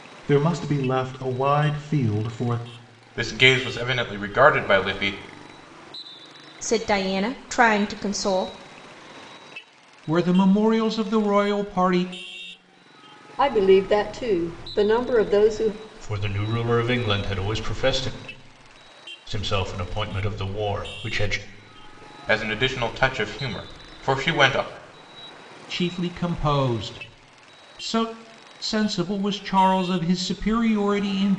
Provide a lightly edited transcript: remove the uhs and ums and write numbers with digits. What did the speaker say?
There must be left a wide field for... This gaze was evidently regarded by Lippy, said Diana, trying to console. Were the memorials of the royal party... I believe that too. The number of those who... For the new ruler of England had always professed himself an appointment of the war, which had... As an additional touch of humor, for she went up. Chiefly composed. So sensible was Charles of his superiority in